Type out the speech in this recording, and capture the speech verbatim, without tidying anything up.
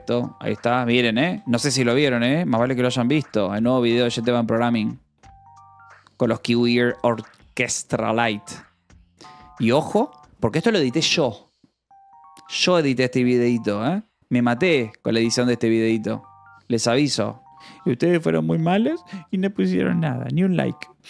Ahí está, miren, ¿eh? No sé si lo vieron, ¿eh? Más vale que lo hayan visto. El nuevo video de Jet Band Programming. Con los Kiwi Ear Orchestra Lite. Y ojo, porque esto lo edité yo. Yo edité este videito, ¿eh? Me maté con la edición de este videito. Les aviso. Y ustedes fueron muy malos y no pusieron nada, ni un like.